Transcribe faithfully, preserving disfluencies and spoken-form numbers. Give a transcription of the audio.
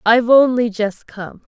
I've only just come.